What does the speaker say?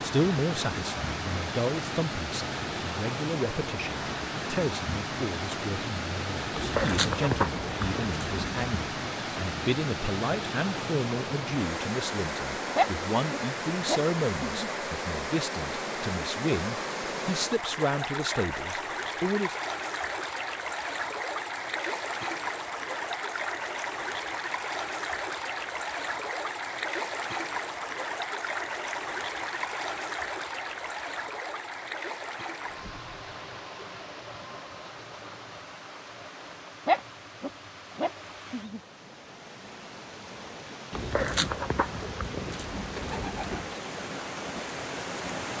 Still more satisfying when a dull thumping sound in regular repetition tells him that all is working well amongst. He is a gentleman, even in his anger, and bidding a polite and formal adieu to Miss Linton, with one equally ceremonious, if more distant, to Miss Wynne, he slips round to the stables, all is